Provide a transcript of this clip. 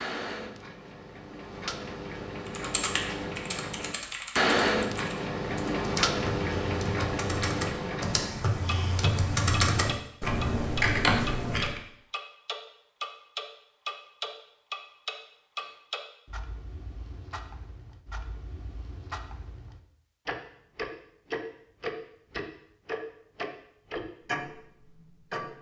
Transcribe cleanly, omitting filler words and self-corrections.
(no speech)